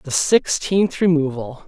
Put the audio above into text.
The 16th removal.